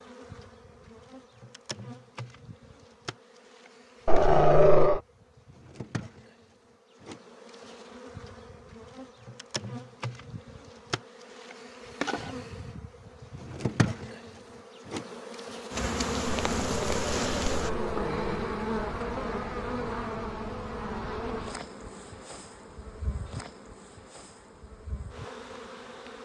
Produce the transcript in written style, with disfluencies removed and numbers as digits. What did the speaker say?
(no speech)